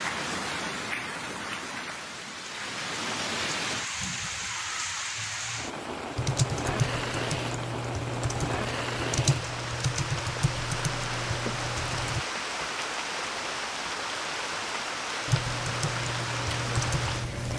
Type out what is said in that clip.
(no speech)